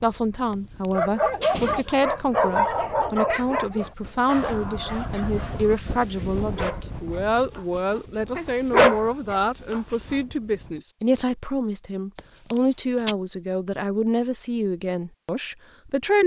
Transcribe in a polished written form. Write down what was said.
La Fontaine, however, was declared conqueror, on account of his profound erudition and his irrefragable logic. "Well, let us say no more of that, and proceed to business." "And yet I promised him, only 2 hours ago, that I would never see you again." "Hush! the train